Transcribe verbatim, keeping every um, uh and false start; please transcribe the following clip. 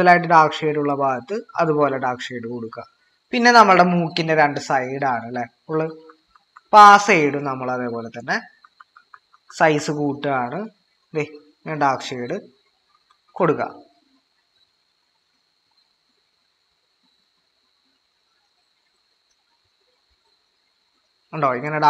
കൂടുതലായിട്ട് dark shade ഉള്ള ഭാഗത്ത് അതുപോലെ ഡാർക്ക് ഷെയ്ഡ് കൊടുക്കുക. പിന്നെ നമ്മളുടെ മൂക്കിന്റെ രണ്ട് സൈഡാണ് അല്ലെ ഉള്ളത്. അപ്പൊ ആ സൈഡും നമ്മൾ അതേപോലെ തന്നെ സൈസ് കൂട്ടുകയാണ്. ഡാർക്ക് ഷെയ്ഡ് കൊടുക്കുക. ഉണ്ടോ ഇങ്ങനെ